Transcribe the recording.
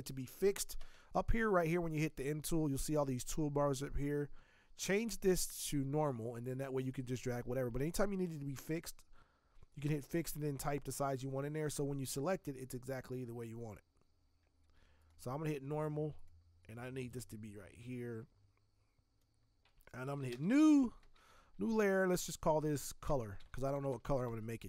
to be fixed. Up here, right here, when you hit the end tool, you'll see all these toolbars up here. Change this to normal, and then that way you can just drag whatever. But anytime you need it to be fixed, you can hit fixed and then type the size you want in there. So when you select it, it's exactly the way you want it. So I'm gonna hit normal, and I need this to be right here. And I'm gonna hit new layer. Let's just call this color, because I don't know what color I'm gonna make it.